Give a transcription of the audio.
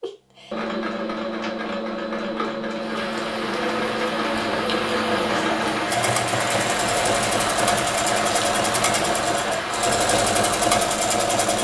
(no speech)